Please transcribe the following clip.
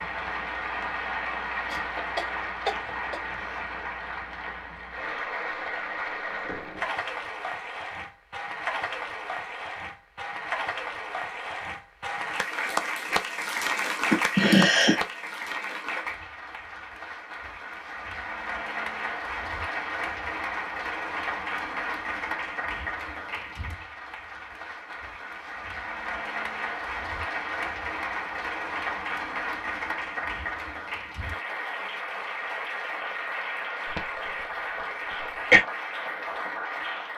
(no speech)